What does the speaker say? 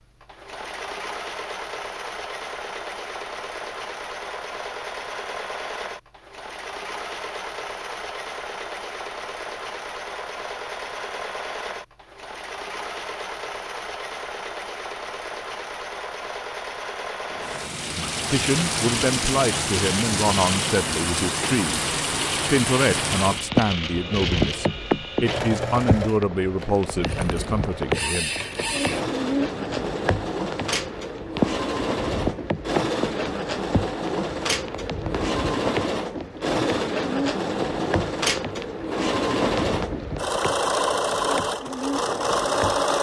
Titian would have been polite to him and gone on steadily with his tree. Tintoret cannot stand the ignobleness. It is unendurably repulsive and discomforting to him.